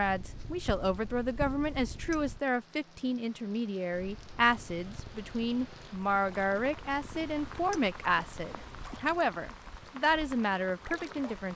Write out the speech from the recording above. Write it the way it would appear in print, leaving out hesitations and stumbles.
adds, "We shall overthrow the government as true as there are 15 intermediary acids between margaric acid and formic acid. However, that is a matter of perfect indifference